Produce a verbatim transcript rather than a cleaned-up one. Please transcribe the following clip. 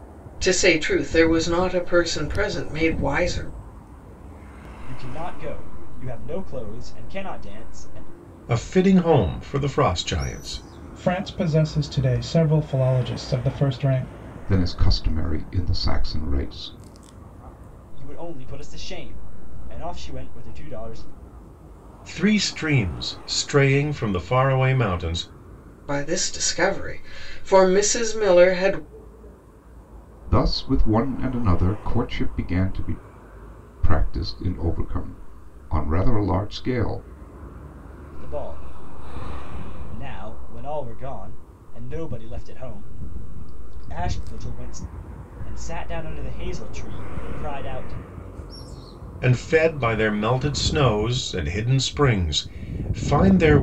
To say truth, there was not a person present made wiser. You cannot go. You have no clothes and cannot dance. And... A fitting home for the frost giants. France possesses today several philologists of the first rank. Than is customary in the Saxon race. You would only put us to shame. And off she went with her two daughters. Three streams, straying from the faraway mountains. By this discovery, for Missus Miller had... Thus, with one and another, courtship began to be practiced in Overcombe on rather a large scale. The ball. Now, when all were gone, and nobody left at home, Ashbridger went and sat down under the hazel tree and cried out. And fed by their melted snows and hidden springs, find their